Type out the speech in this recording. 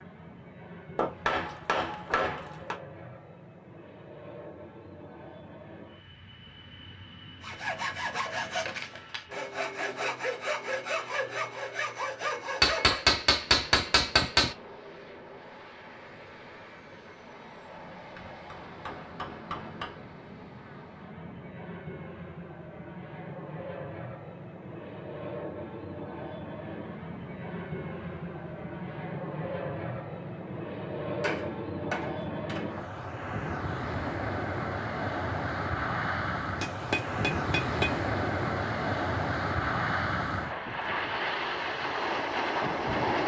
(no speech)